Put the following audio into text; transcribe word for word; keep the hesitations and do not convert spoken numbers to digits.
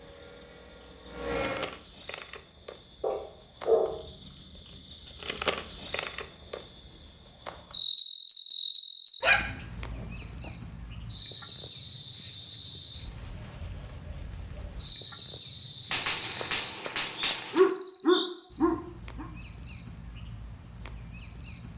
(no speech)